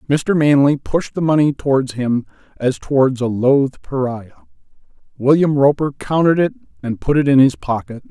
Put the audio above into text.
Mr. Manley pushed the money towards him as towards a loathed pariah. William Roper counted it and put it in his pocket,